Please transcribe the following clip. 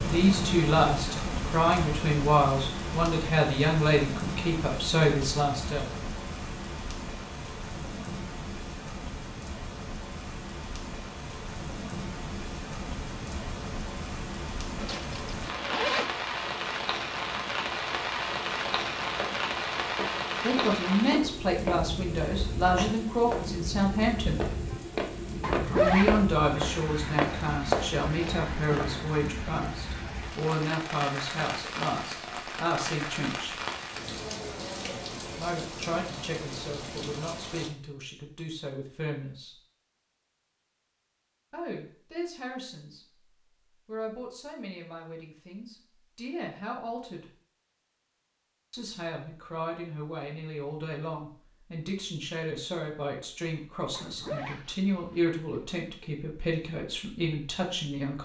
These two last, crying between whiles, wondered how the young lady could keep up so this last day. They've got immense plate glass windows, larger than Crawford's in Southampton. The neon divers' shores now cast shall meet our perilous voyage fast, all in our father's house at last. R.C. Trench. Margaret tried to check herself, but would not speak until she could do so with firmness. Oh, there's Harrison's, where I bought so many of my wedding things. Dear, how altered! Mrs. Hale had cried in her way nearly all day long, and Dixon showed her sorrow by extreme crossness and a continual irritable attempt to keep her petticoats from even touching the unconscious